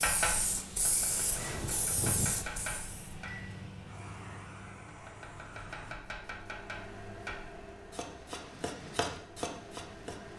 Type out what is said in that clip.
(no speech)